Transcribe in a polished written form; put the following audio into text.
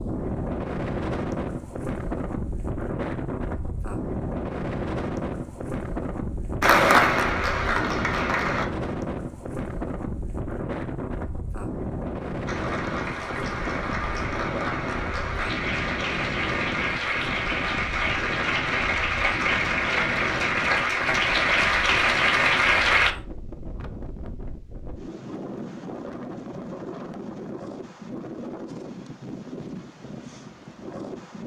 (no speech)